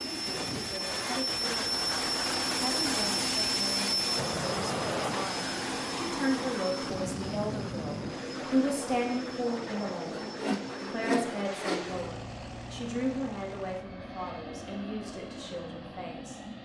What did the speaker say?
Turned to look towards the elder girl, who was standing cool in the light. Clara's head sank lower. She drew her hand away from her father's and used it to shield her face.